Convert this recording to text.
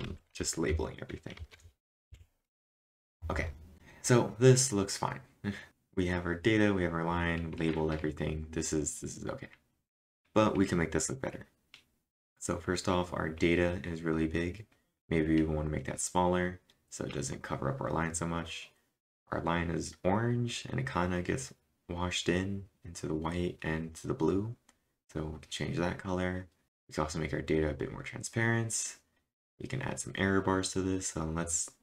just labeling everything. Okay, so this looks fine. We have our data, we have our line, labeled everything. This is okay. But we can make this look better. So first off, our data is really big. Maybe we want to make that smaller so it doesn't cover up our line so much. Our line is orange and it kind of gets washed into the white and to the blue. So we can change that color. We can also make our data a bit more transparent. We can add some error bars to this. So let's